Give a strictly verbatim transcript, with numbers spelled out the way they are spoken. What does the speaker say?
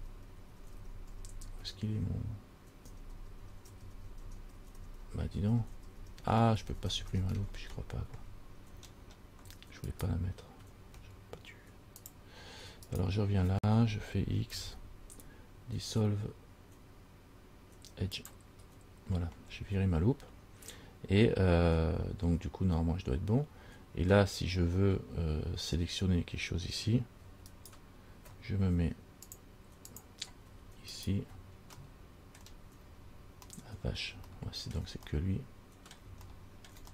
Où est-ce qu'il est mon... Bah dis donc. Ah, je peux pas supprimer un loop, j'y crois pas quoi. Je voulais pas la mettre. Pas dû. Alors je reviens là, je fais X, dissolve edge. Voilà, j'ai viré ma loupe. Et euh, donc du coup normalement je dois être bon. Et là si je veux euh, sélectionner quelque chose ici, je me mets ici. La vache, ouais, c'est donc c'est que lui.